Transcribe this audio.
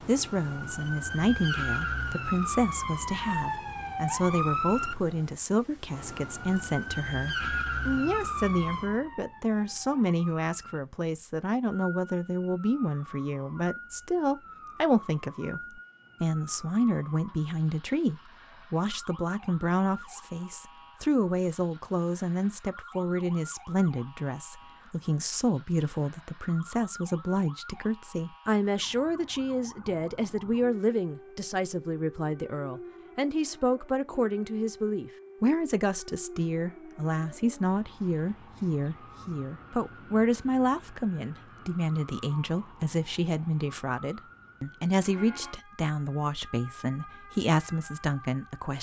This rose and this nightingale the Princess was to have, and so they were both put into silver caskets and sent to her. "Yes," said the Emperor, "but there are so many who ask for a place that I don't know whether there will be one for you, but still I will think of you." And the swineherd went behind a tree, washed the black and brown off his face, threw away his old clothes, and then stepped forward in his splendid dress, looking so beautiful that the Princess was obliged to curtsy. "I am as sure that she is dead as that we are living," decisively replied the Earl, and he spoke but according to his belief. "Where is Augustus, dear? Alas, he's not here, here. But where does my laugh come in?" demanded the angel, as if she had been defrauded. And as he reached down the wash basin, he asked Mrs. Duncan a question.